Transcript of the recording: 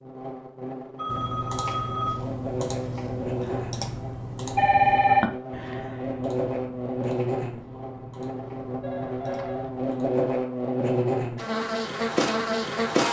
(no speech)